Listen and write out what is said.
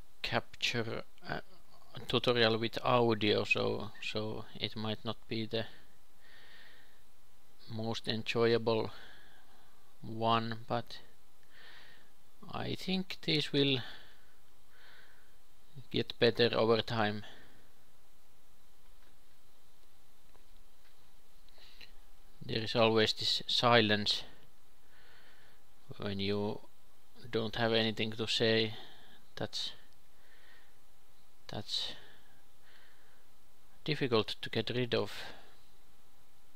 capture a tutorial with audio, so it might not be the most enjoyable one, but I think these will get better over time. There is always this silence when you don't have anything to say. That's difficult to get rid of.